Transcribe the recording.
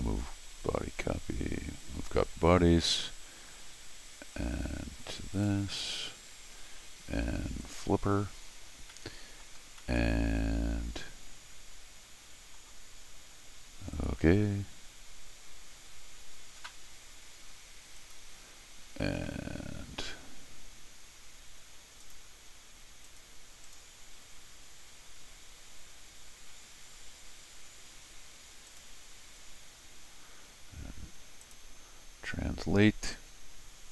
move body copy, move copy bodies, and to this, and flipper, and okay, and translate.